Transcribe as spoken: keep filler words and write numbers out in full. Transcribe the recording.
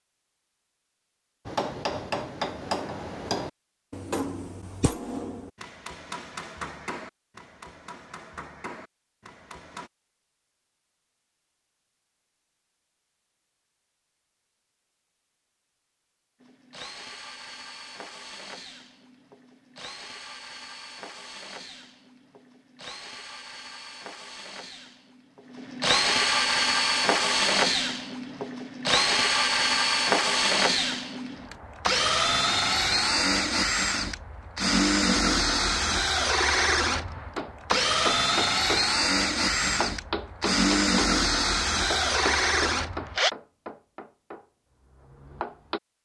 (no speech)